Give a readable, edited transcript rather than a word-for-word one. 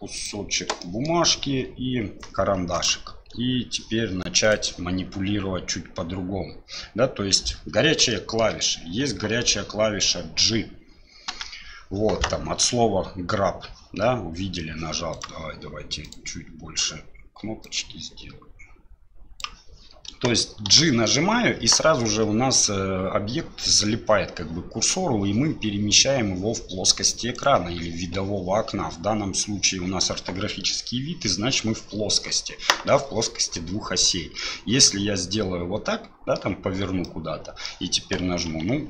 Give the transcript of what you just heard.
кусочек бумажки и карандашик. И теперь начать манипулировать чуть по-другому. Да, то есть горячие клавиши. Есть горячая клавиша G. Вот там от слова grab. Да, увидели, нажал. Давайте чуть больше кнопочки сделаю. То есть G нажимаю, и сразу же у нас объект залипает как бы к курсору, и мы перемещаем его в плоскости экрана или видового окна. В данном случае у нас ортографический вид, и значит мы в плоскости, да, в плоскости двух осей. Если я сделаю вот так, да, там поверну куда-то, и теперь нажму, ну,